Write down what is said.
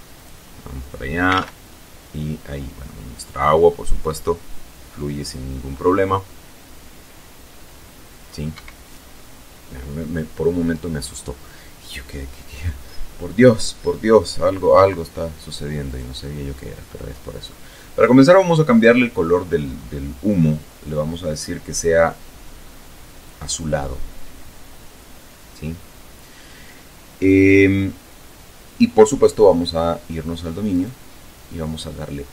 Vamos para allá y ahí, bueno, nuestra agua por supuesto fluye sin ningún problema. ¿Sí? Por un momento me asustó. Y yo quedé, por Dios, algo está sucediendo y no sabía yo qué era, pero es por eso. Para comenzar vamos a cambiarle el color del humo. Le vamos a decir que sea azulado. ¿Sí? Y por supuesto vamos a irnos al dominio y vamos a darle